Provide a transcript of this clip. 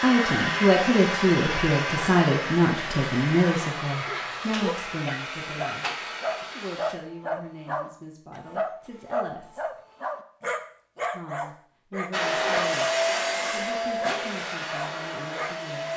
Archie, who had hitherto appeared decided not to take any notice of her, now exclaimed with a laugh, "We'll tell you what her name is, Miss Bottle. 'Tis Ellis." Tom, reverting slowly, but hoping to see something very untoward,